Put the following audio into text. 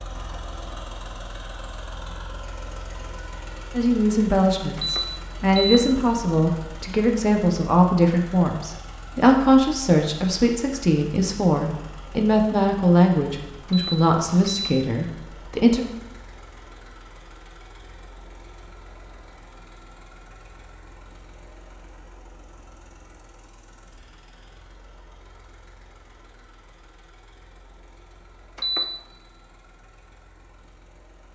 These embellishments, and it is impossible to give examples of all the different forms. The unconscious search of Suite 16 is for, in mathematical language which will not sophisticate her, the